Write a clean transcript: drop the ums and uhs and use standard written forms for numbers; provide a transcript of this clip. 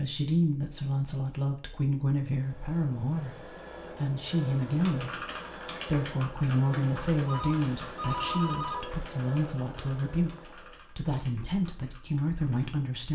she deemed that Sir Launcelot loved Queen Guinevere paramour, and she him again. Therefore Queen Morgan le Fay ordained that shield to put Sir Launcelot to a rebuke, to that intent that King Arthur might understand